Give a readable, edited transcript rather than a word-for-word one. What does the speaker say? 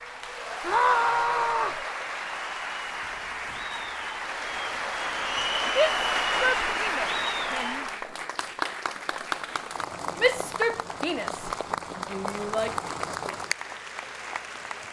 Mr. Penis, do you like